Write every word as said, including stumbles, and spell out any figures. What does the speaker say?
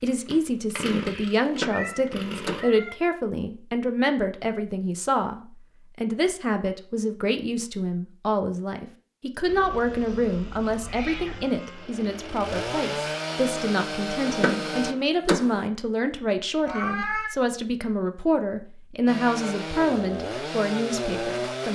It is easy to see that the young Charles Dickens noted carefully and remembered everything he saw, and this habit was of great use to him all his life. He could not work in a room unless everything in it is in its proper place. This did not content him, and he made up his mind to learn to write shorthand so as to become a reporter in the Houses of Parliament for a newspaper.